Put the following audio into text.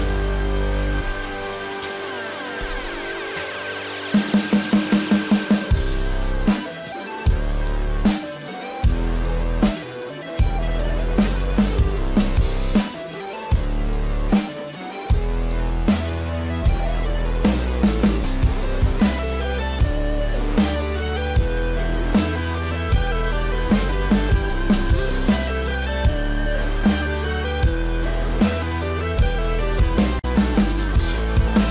(no speech)